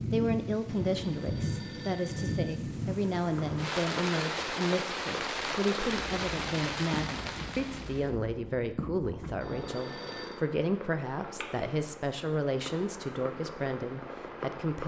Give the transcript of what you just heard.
They were an ill-conditioned race. That is to say, every now and then there emerged a miscreant with a pretty evident vein of madness. Treats the young lady very coolly, thought Rachel, forgetting perhaps that his special relations to Dorcas Brandon had compelled